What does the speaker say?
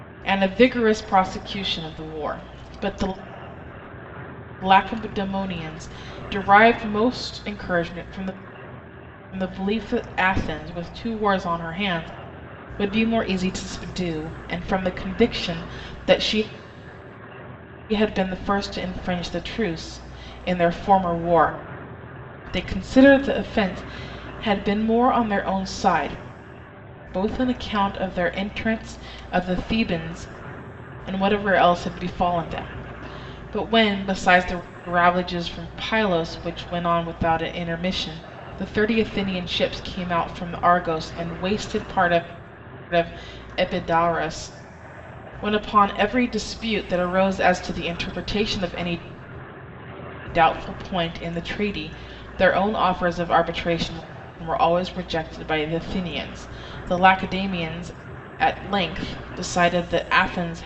and a vigorous prosecution of the war. But the Lacedaemonians derived most encouragement from the belief that Athens, with 2 wars on her hands, would be more easy to subdue, and from the conviction that she had been the first to infringe the truce in their former war. They considered the offense had been more on their own side, both on account of their entrance of the Thebans and whatever else had befallen them. But when, besides the ravages from Pylos, which went on without an intermission, the 30 Athenian ships came out from the Argos and wasted part of Epidaurus, when upon every dispute that arose as to the interpretation of any doubtful point in the treaty, their own offers of arbitration were always rejected by the Athenians. The Lacedaemonians at length decided that Athens